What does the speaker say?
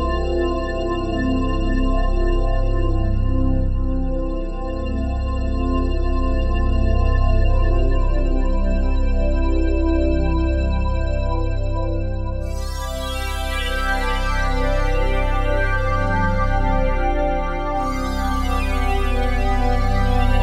(no speech)